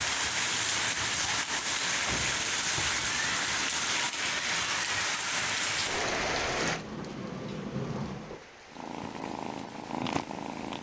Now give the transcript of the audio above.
(no speech)